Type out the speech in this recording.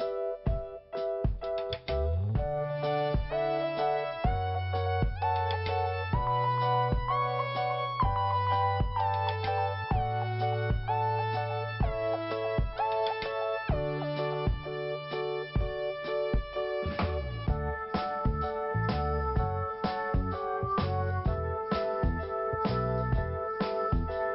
(no speech)